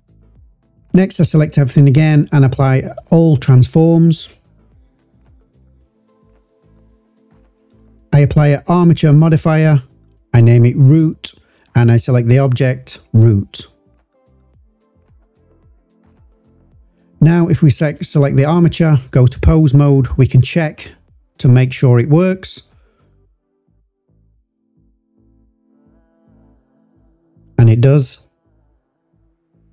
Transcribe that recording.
Next, I select everything again and apply all transforms. I apply an armature modifier, I name it root, and I select the object root. Now, if we select the armature, go to pose mode, we can check to make sure it works. And it does.